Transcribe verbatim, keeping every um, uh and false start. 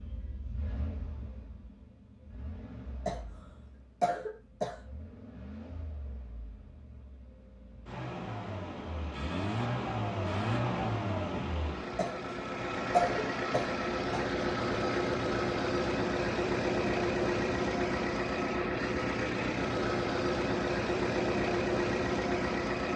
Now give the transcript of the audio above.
(no speech)